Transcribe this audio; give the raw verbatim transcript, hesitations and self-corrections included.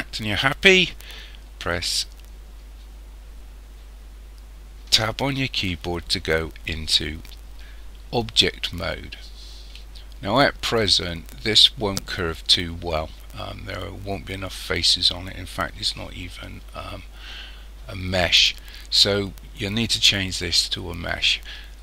and you're happy, press tab on your keyboard to go into object mode. Now at present this won't curve too well, um, there won't be enough faces on it. In fact, it's not even um, a mesh, so you'll need to change this to a mesh.